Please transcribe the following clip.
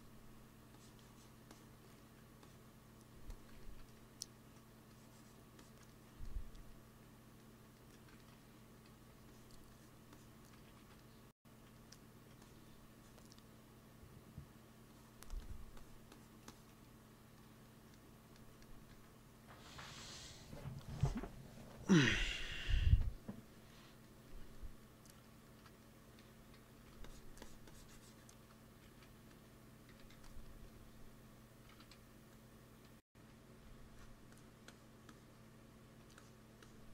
(no speech)